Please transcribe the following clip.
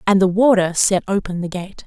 And the water set open the gate.